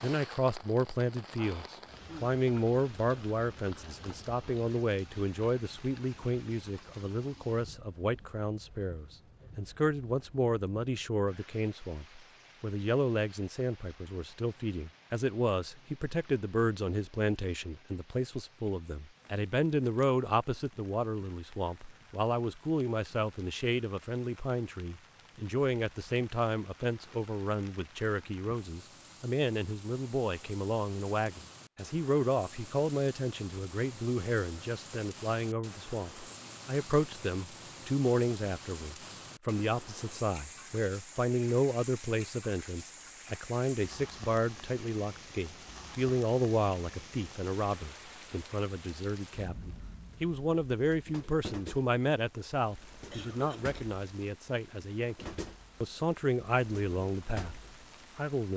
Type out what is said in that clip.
Then I crossed more planted fields, climbing more barbed wire fences, and stopping on the way to enjoy the sweetly quaint music of a little chorus of white-crowned sparrows, and skirted once more the muddy shore of the cane swamp, where the yellowlegs and sandpipers were still feeding. As it was, he protected the birds on his plantation, and the place was full of them. At a bend in the road opposite the water lily swamp, while I was cooling myself in the shade of a friendly pine tree, enjoying at the same time a fence overrun with Cherokee roses, a man and his little boy came along in a wagon. As he rode off, he called my attention to a great blue heron just then flying over the swamp. I approached them 2 mornings afterward, from the opposite side, where, finding no other place of entrance, I climbed a 6-barred, tightly locked gate, feeling all the while like a thief and a robber in front of a deserted cabin. He was one of the very few persons whom I met at the South who did not recognize me at sight as a Yankee. I was sauntering idly along the path. Idleness